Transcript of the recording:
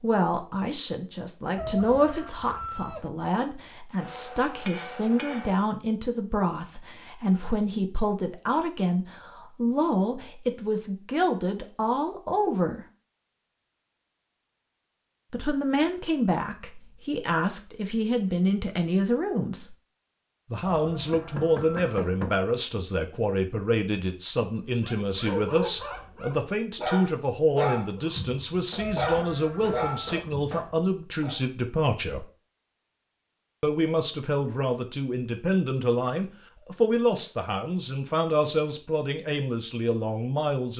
"Well, I should just like to know if it's hot," thought the lad, and stuck his finger down into the broth, and when he pulled it out again, lo, it was gilded all over. But when the man came back, he asked if he had been into any of the rooms. The hounds looked more than ever embarrassed as their quarry paraded its sudden intimacy with us, and the faint toot of a horn in the distance was seized on as a welcome signal for unobtrusive departure. Though we must have held rather too independent a line, for we lost the hounds and found ourselves plodding aimlessly along miles